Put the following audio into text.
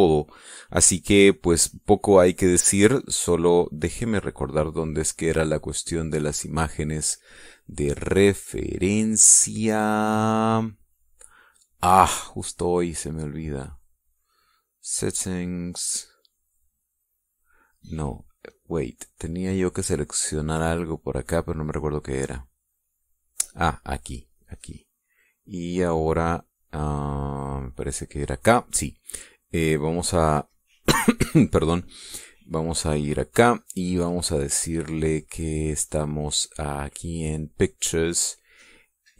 todo. Así que pues poco hay que decir, solo déjeme recordar dónde es que era la cuestión de las imágenes de referencia. Justo hoy se me olvida. Settings. No, wait, tenía yo que seleccionar algo por acá, pero no me recuerdo qué era. Aquí. Y ahora, me parece que era acá, sí. Vamos a, perdón, vamos a ir acá y vamos a decirle que estamos aquí en Pictures